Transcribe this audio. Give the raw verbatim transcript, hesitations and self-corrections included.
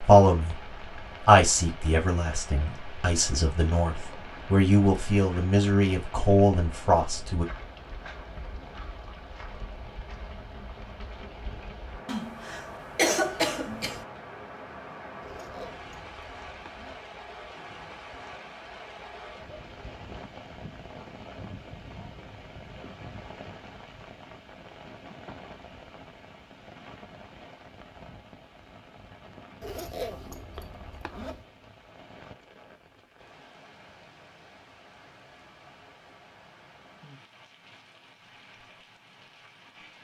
Follow me. I seek the everlasting ices of the north, where you will feel the misery of cold and frost to it.